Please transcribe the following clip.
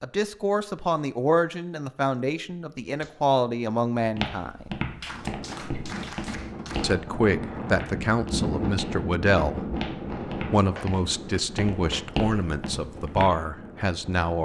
A discourse upon the origin and the foundation of the inequality among mankind. Said Quigg that the counsel of Mr. Waddell, one of the most distinguished ornaments of the bar, has now